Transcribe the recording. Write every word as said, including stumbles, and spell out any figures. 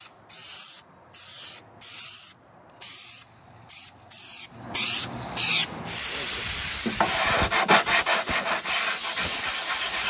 (no speech)